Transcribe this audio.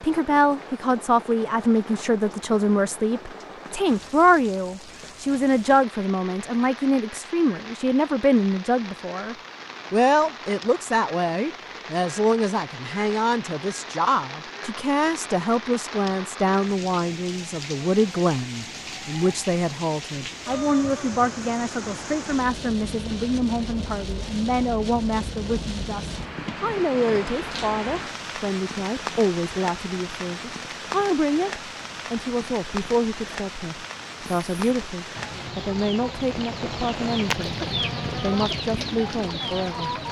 "Tinkerbell," he called softly after making sure that the children were asleep. "Tink, where are you?" She was in a jug for the moment and liking it extremely. She had never been in a jug before. "Well, it looks that way, as long as I can hang on to this job." She cast a helpless glance down the windings of the wooded glen in which they had halted. "I warn you, if you bark again, I shall go straight for Master and Mrs. and bring them home from the party, and then won't Master with you just." "I know where it is, Father," Friendly cried, always glad to be of service. "I'll bring it." And she was off before he could stop her. Stars are beautiful, but they may not take an active part in anything. They must just live on forever.